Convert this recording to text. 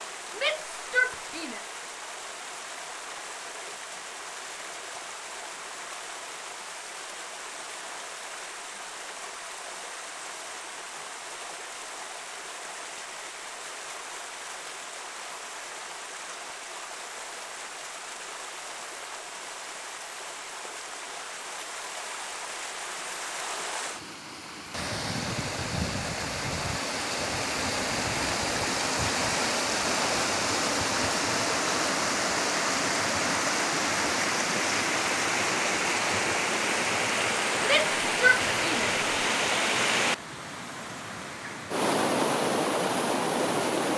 Mr. Peanut.